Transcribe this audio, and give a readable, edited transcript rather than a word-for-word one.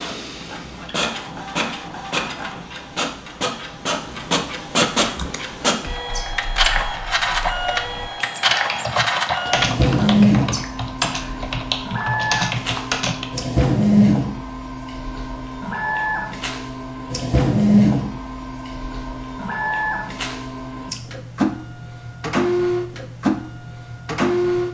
(no speech)